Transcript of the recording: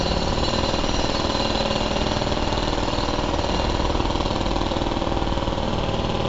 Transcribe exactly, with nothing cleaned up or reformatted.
(no speech)